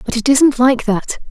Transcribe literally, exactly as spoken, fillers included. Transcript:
But it isn't like that.